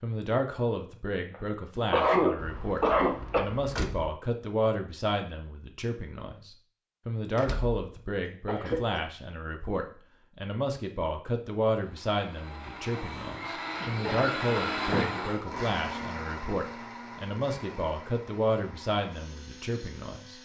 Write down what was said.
From the dark hull of the brig broke a flash and a report, and a musket ball cut the water beside them with a chirping noise. From the dark hull of the brig broke a flash and a report, and a musket ball cut the water beside them with a chirping noise. From the dark hull of the brig broke a flash and a report, and a musket ball cut the water beside them with a chirping noise.